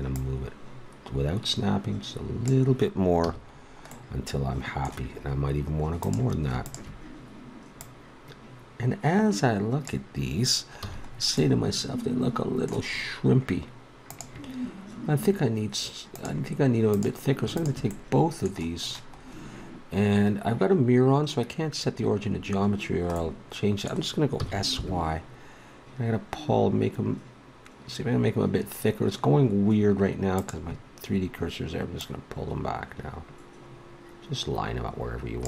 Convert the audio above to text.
I'm going to move it without snapping just a little bit more until I'm happy, and I might even want to go more than that. And as I look at these, I say to myself, they look a little shrimpy. I think I need them a bit thicker, so I'm going to take both of these, and I've got a mirror on, so I can't set the origin of geometry, or I'll change it. I'm just going to go SY. I got to pull, make them. See if I can make them a bit thicker. It's going weird right now because my 3D cursor is there. I'm just going to pull them back now. Just line them up wherever you want.